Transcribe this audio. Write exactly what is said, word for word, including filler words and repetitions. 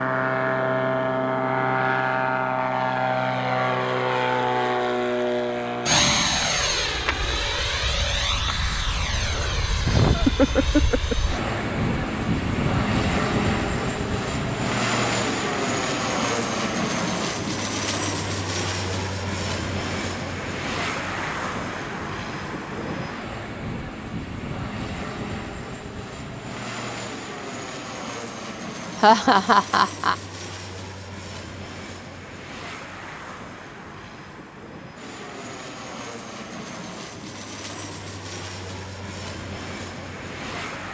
(no speech)